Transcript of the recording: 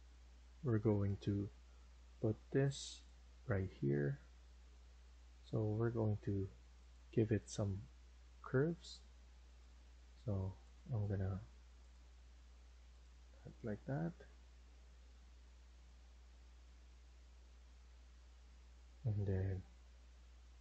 we're going to put this right here. So we're going to give it some curves. So I'm gonna cut like that. And then